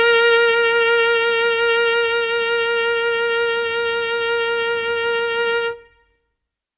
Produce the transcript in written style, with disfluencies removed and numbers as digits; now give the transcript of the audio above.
(no speech)